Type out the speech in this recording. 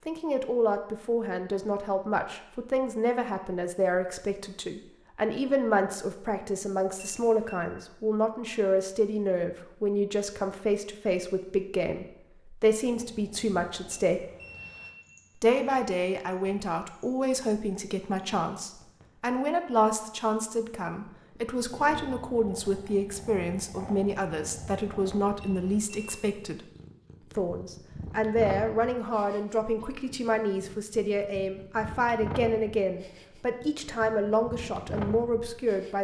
Thinking it all out beforehand does not help much, for things never happen as they are expected to, and even months of practice amongst the smaller kinds will not ensure a steady nerve when you just come face to face with big game. There seems to be too much at stake. Day by day I went out, always hoping to get my chance, and when at last the chance did come, it was quite in accordance with the experience of many others that it was not in the least expected. Thorns. And there, running hard and dropping quickly to my knees for steadier aim, I fired again and again, but each time a longer shot and more obscured by